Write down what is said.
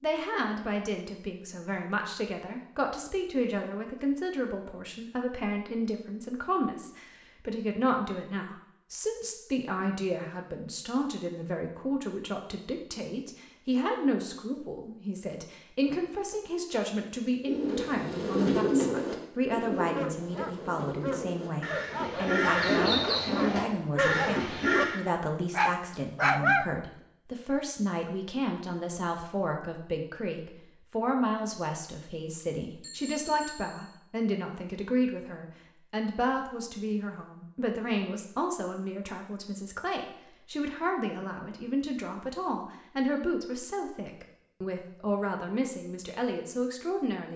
They had, by dint of being so very much together, got to speak to each other with a considerable portion of apparent indifference and calmness, but he could not do it now. "Since the idea had been started in the very quarter which ought to dictate, he had no scruple," he said, "in confessing his judgment to be entirely on that side." 3 other wagons immediately followed in the same way, and in half an hour every wagon was in camp, without the least accident having occurred. The first night we camped on the South Fork of Big Creek, 4 miles west of Hays City. She disliked Bath and did not think it agreed with her, and Bath was to be her home. But the rain was also a mere trifle to Mrs. Clay. She would hardly allow it even to drop at all, and her boots were so thick, with or rather missing Mr. Elliot so extraordinarily